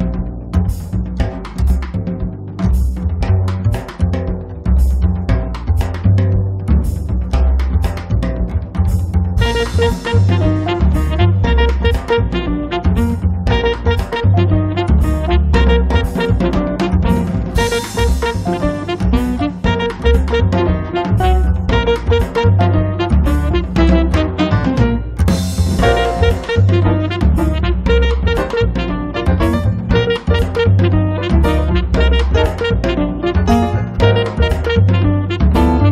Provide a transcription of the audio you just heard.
(no speech)